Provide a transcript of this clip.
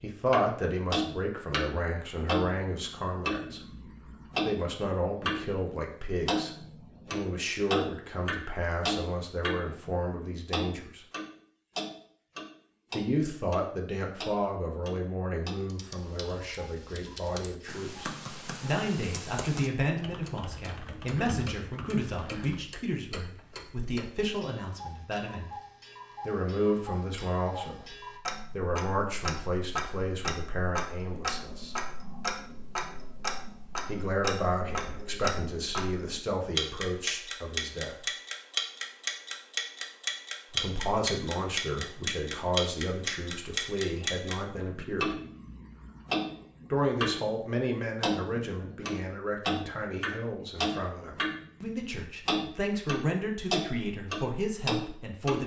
He thought that he must break from the ranks and harangue his comrades. They must not all be killed like pigs, and he was sure it would come to pass unless they were informed of these dangers. The youth thought the damp fog of early morning moved from the rush of a great body of troops. 9 days after the abandonment of Moscow, a messenger from Kutuzov reached Petersburg with the official announcement of that event. They were moved from this one also. They were marched from place to place with apparent aimlessness. He glared about him, expecting to see the stealthy approach of his death. The composite monster which had caused the other troops to flee had not then appeared. During this halt, many men in the regiment began erecting tiny hills in front of them. The church, thanks were rendered to the Creator for his help and for the